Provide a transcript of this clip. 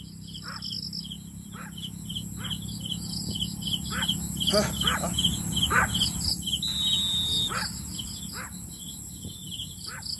Hah?